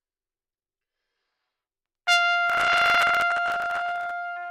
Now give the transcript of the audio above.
(no speech)